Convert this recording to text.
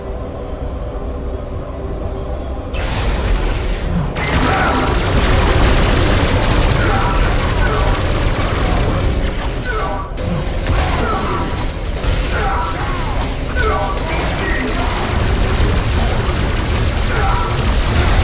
(no speech)